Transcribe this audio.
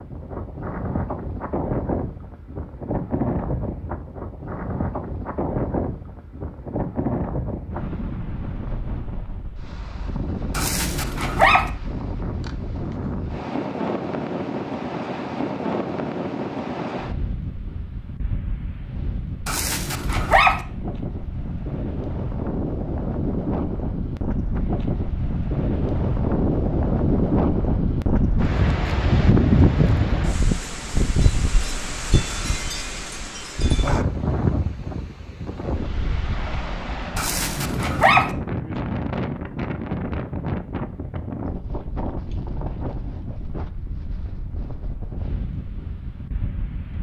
(no speech)